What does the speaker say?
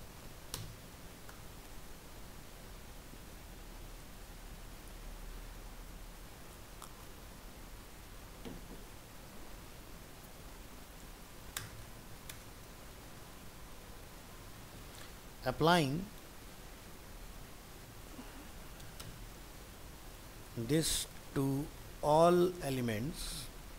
Applying this to all elements